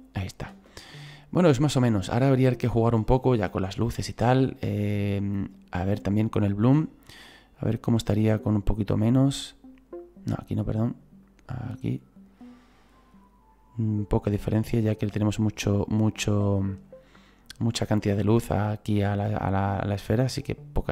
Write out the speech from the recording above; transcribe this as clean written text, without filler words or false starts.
Ahí está. Bueno, es más o menos. Ahora habría que jugar un poco ya con las luces y tal. A ver también con el bloom. A ver cómo estaría con un poquito menos. No, aquí no, perdón. Aquí. Poca diferencia ya que tenemos mucha cantidad de luz aquí a la esfera. Así que poca